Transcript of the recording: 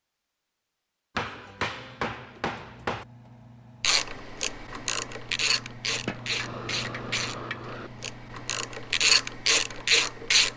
(no speech)